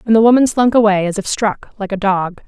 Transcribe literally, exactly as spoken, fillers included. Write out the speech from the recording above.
and the woman slunk away as if struck, like a dog.